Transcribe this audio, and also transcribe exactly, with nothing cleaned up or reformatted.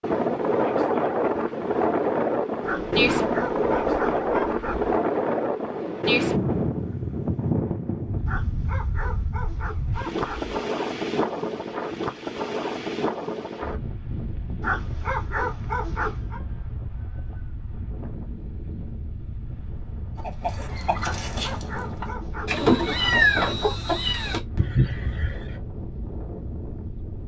News. News.